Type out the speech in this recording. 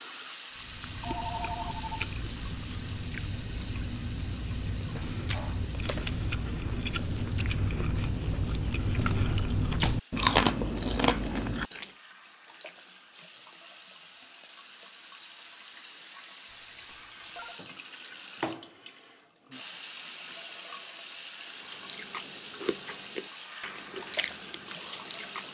(no speech)